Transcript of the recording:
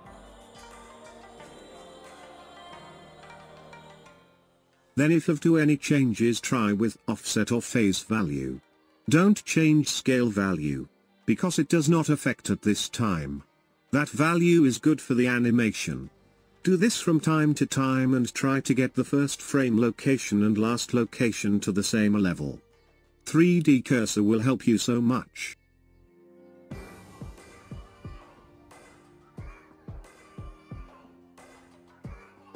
Then if to any changes, try with offset or phase value. Don't change scale value, because it does not affect at this time. That value is good for the animation. Do this from time to time and try to get the first frame location and last location to the same level. 3D cursor will help you so much.